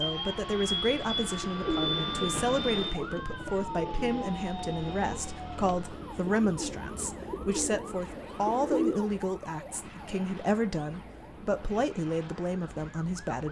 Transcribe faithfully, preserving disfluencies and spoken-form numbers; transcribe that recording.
but that there was a great opposition in the Parliament to a celebrated paper put forth by Pym and Hampden and the rest, called the Remonstrance, which set forth all the illegal acts the king had ever done, but politely laid the blame of them on his bad